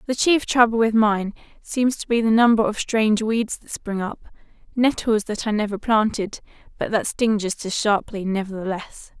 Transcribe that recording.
The chief trouble with mine seems to be the number of strange weeds that spring up, nettles that I never planted, but that sting just as sharply nevertheless.